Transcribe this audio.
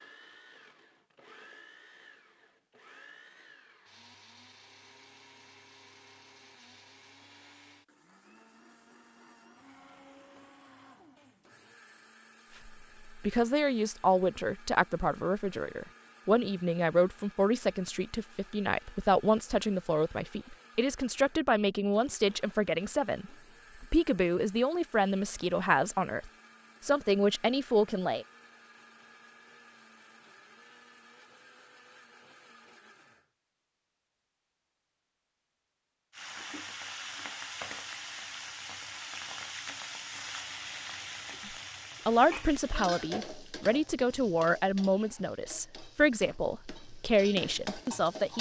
Because they are used all winter to act the part of a refrigerator. One evening I rode from 42nd Street to 59th without once touching the floor with my feet. It is constructed by making one stitch and forgetting 7. Peekaboo is the only friend the mosquito has on Earth, something which any fool can lay. A large principality, ready to go to war at a moment's notice. For example, Carrie Nation, himself that he